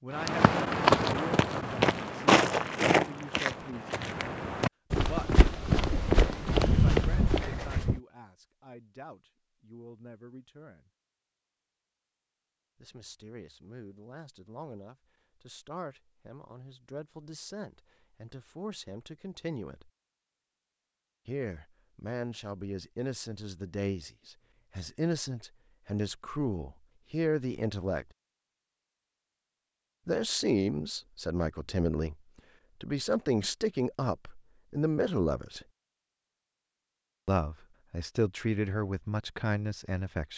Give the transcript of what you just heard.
When I have something, I will come back and see whether you shall please me. But if I grant you the time you ask, I doubt you will never return. This mysterious mood lasted long enough to start him on his dreadful descent, and to force him to continue it. Here man shall be as innocent as the daisies, as innocent and as cruel. Here the intellect. "There seems," said Michael timidly, "to be something sticking up in the middle of it." Love. I still treated her with much kindness and affection.